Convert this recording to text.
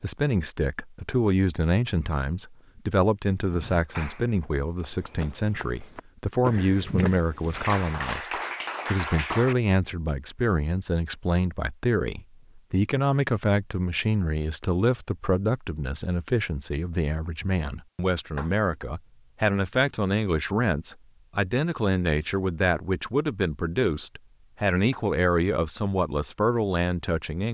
The spinning stick, a tool used in ancient times, developed into the Saxon spinning wheel of the 16th century, the form used when America was colonized. It has been clearly answered by experience and explained by theory. The economic effect of machinery is to lift the productiveness and efficiency of the average man. Western America had an effect on English rents identical in nature with that which would have been produced had an equal area of somewhat less fertile land touching England.